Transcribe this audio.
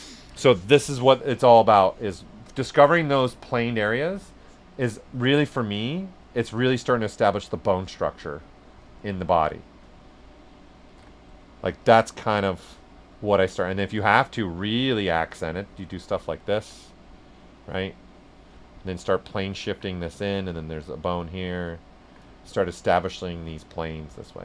So this is what it's all about, is discovering those planed areas is really, for me, it's really starting to establish the bone structure in the body. Like, that's kind of what I start. And if you have to really accent it, you do stuff like this, right? And then start plane shifting this in, and then there's a bone here. Start establishing these planes this way.